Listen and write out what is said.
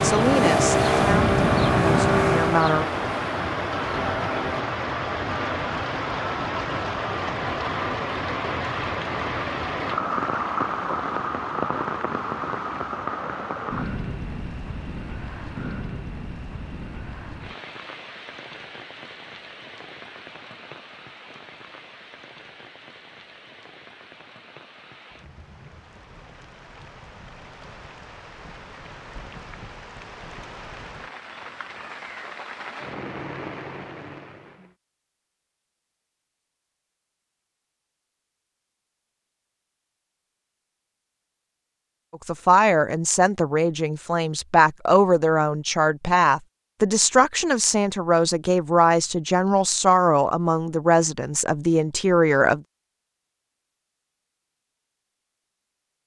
Salinas, Fair Manor. The fire and sent the raging flames back over their own charred path. The destruction of Santa Rosa gave rise to general sorrow among the residents of the interior of